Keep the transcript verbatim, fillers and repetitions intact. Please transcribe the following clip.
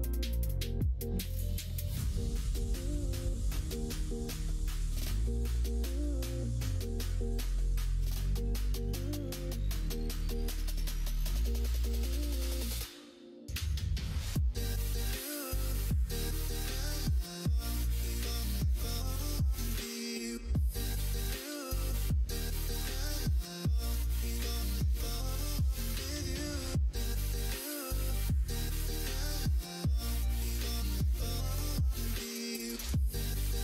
(no speech)